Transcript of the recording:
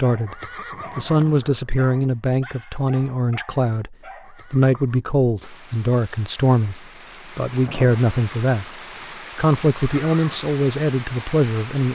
darted. The sun was disappearing in a bank of tawny orange cloud. The night would be cold and dark and stormy, but we cared nothing for that. Conflict with the elements always added to the pleasure of any